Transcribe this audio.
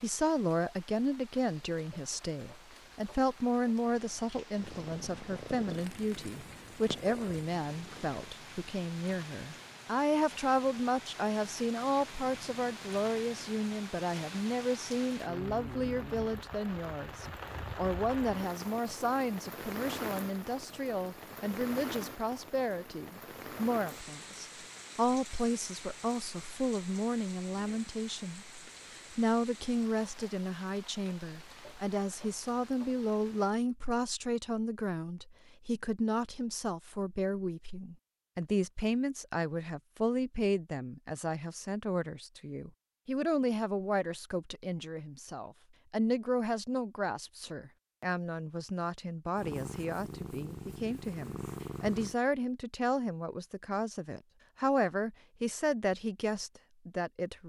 He saw Laura again and again during his stay, and felt more and more the subtle influence of her feminine beauty, which every man felt who came near her. "I have traveled much, I have seen all parts of our glorious Union, but I have never seen a lovelier village than yours, or one that has more signs of commercial and industrial and religious prosperity." More applause. All places were also full of mourning and lamentation. Now the king rested in a high chamber, and as he saw them below lying prostrate on the ground, he could not himself forbear weeping. "And these payments I would have fully paid them, as I have sent orders to you." "He would only have a wider scope to injure himself. A Negro has no grasp, sir." Amnon was not in body as he ought to be. He came to him, and desired him to tell him what was the cause of it. However, he said that he guessed that it